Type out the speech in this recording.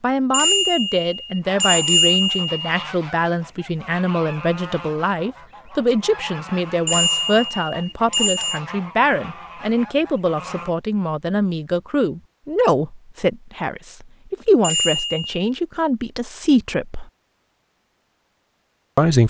By embalming their dead and thereby deranging the natural balance between animal and vegetable life, the Egyptians made their once fertile and populous country barren and incapable of supporting more than a meager crew. "No," said Harris. "If you want rest and change, you can't beat a sea trip." Rising